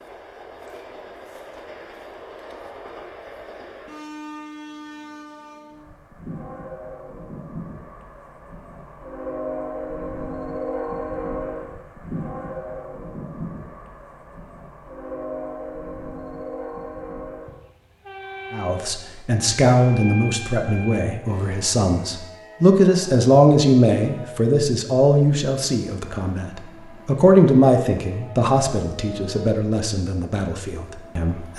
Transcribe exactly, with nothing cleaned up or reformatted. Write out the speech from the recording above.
And scowled in the most threatening way over his sons. Look at us as long as you may, for this is all you shall see of the combat. According to my thinking, the hospital teaches a better lesson than the battlefield.